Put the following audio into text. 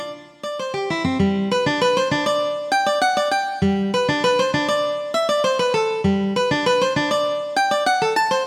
(no speech)